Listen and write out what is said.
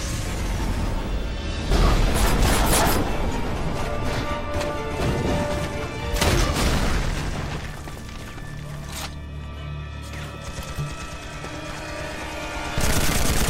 (no speech)